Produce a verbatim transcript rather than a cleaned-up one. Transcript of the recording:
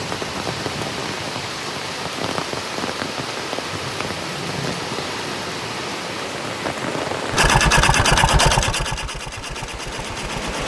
(no speech)